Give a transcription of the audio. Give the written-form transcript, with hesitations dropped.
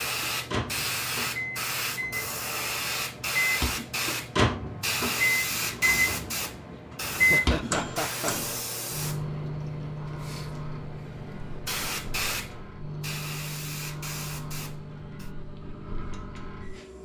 (no speech)